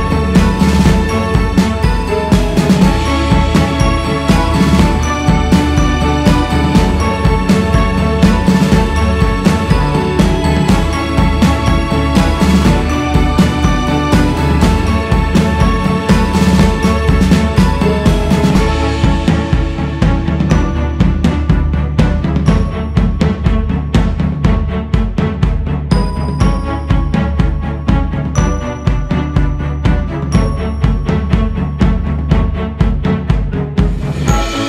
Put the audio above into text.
(no speech)